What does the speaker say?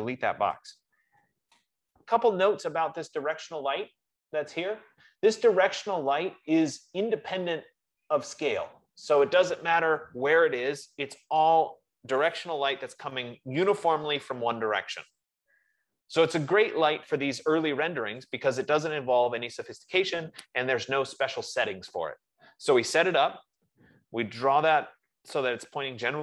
delete that box. A couple notes about this directional light that's here. This directional light is independent of scale. So it doesn't matter where it is. It's all directional light that's coming uniformly from one direction. So it's a great light for these early renderings because it doesn't involve any sophistication and there's no special settings for it. So we set it up, we draw that so that it's pointing generally